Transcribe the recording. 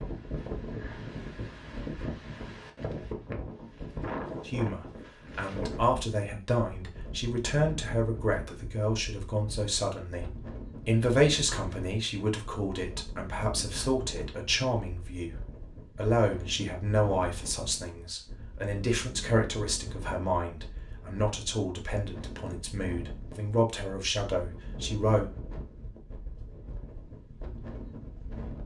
humour, and after they had dined, she returned to her regret that the girl should have gone so suddenly. In vivacious company she would have called it, and perhaps have thought it, a charming view. Alone she had no eye for such things, an indifference characteristic of her mind, and not at all dependent upon its mood. Having robbed her of shadow, she wrote